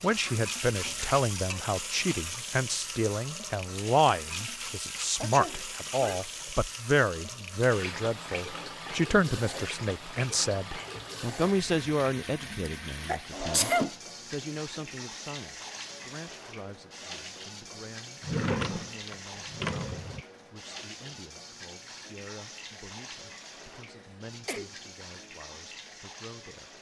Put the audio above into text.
When she had finished telling them how cheating and stealing and lying isn't smart at all, but very, very dreadful, she turned to Mr. Snake and said, Montgomery says you are an educated man, Mr. Penn. Says you know something of science. The ranch derives its name from the grand which the Indians called Sierra Bonita, because of many beautiful wildflowers that grow there,